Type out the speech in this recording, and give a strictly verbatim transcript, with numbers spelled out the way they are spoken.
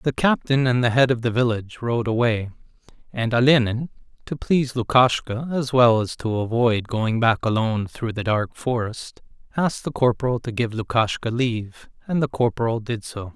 The captain and the head of the village rode away, and Olenin, to please Lukashka as well as to avoid going back alone through the dark forest, asked the corporal to give Lukashka leave, and the corporal did so.